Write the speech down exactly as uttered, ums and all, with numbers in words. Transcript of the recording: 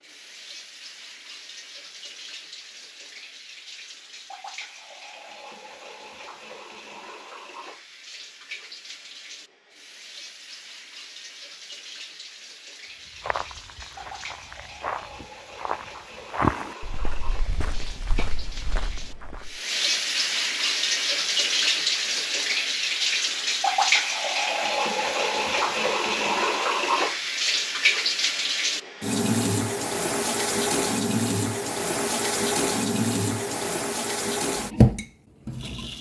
(no speech)